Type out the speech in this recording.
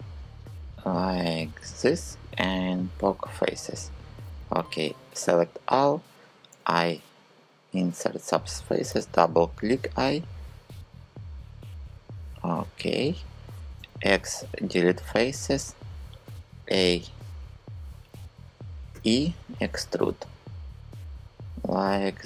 like this, and poker faces. Okay, select all, I insert subspaces, double click I. Okay, X delete faces, A E extrude like